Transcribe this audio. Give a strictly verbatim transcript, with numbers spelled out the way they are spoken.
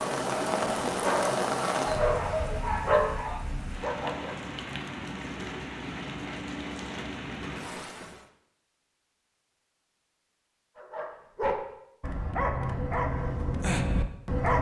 (no speech)